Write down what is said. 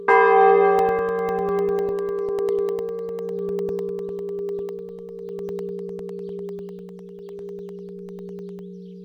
(no speech)